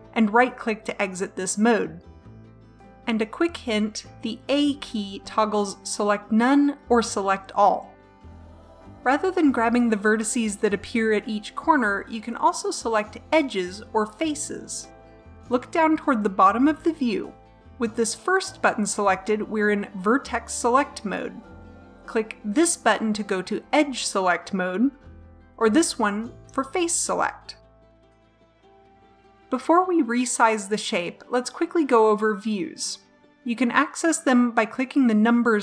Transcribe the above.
and right-click to exit this mode. And a quick hint, the A key toggles Select None or Select All. Rather than grabbing the vertices that appear at each corner, you can also select edges or faces. Look down toward the bottom of the view. With this first button selected, we're in Vertex Select mode. Click this button to go to Edge Select mode, or this one for Face Select. Before we resize the shape, let's quickly go over views. You can access them by clicking the numbers